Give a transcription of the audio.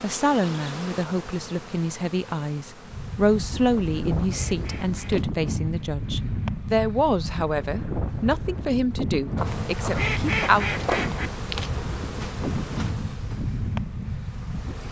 A sallow man with a hopeless look in his heavy eyes rose slowly in his seat and stood facing the judge. There was, however, nothing for him to do except keep out.